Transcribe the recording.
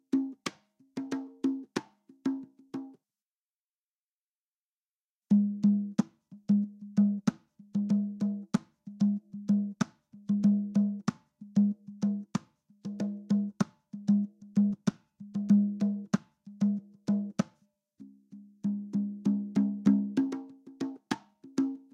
(no speech)